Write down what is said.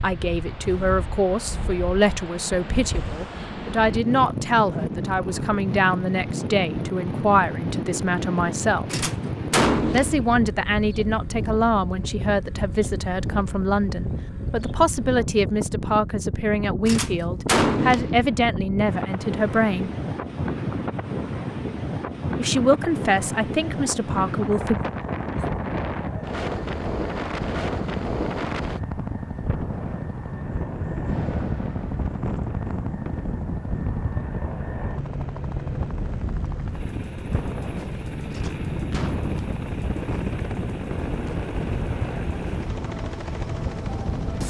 I gave it to her, of course, for your letter was so pitiable, but I did not tell her that I was coming down the next day to inquire into this matter myself. Leslie wondered that Annie did not take alarm when she heard that her visitor had come from London, but the possibility of Mr. Parker's appearing at Wingfield had evidently never entered her brain. If she will confess, I think Mr. Parker will forgive.